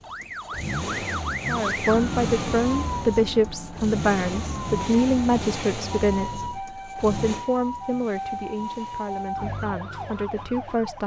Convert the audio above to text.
Formed by the throne, the bishops, and the barons, with kneeling magistrates within it, was in form similar to the ancient parliament in France under the two first